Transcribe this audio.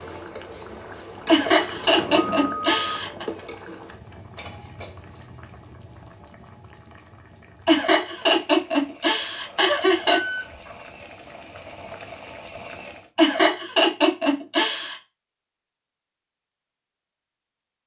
(no speech)